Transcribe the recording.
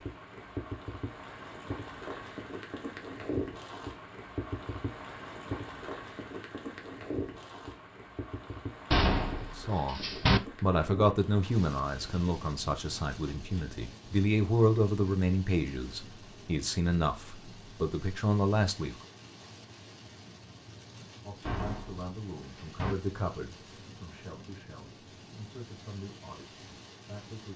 Saw. But I forgot that no human eyes can look on such a sight with impunity. Villiers whirled over the remaining pages. He had seen enough. But the picture on the last leaf... Watson glanced around the room, from cupboard to cupboard, from shelf to shelf, in search of some new article. That was